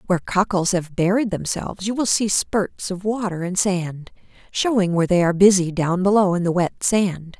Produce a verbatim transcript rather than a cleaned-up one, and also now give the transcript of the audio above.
Where cockles have buried themselves, you will see spurts of water and sand, showing where they are busy down below in the wet sand.